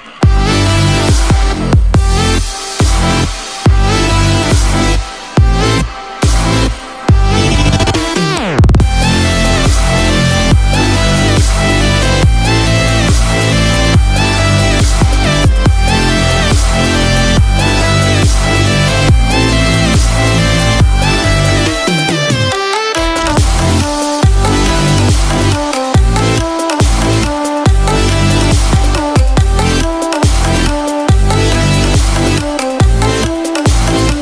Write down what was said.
(no speech)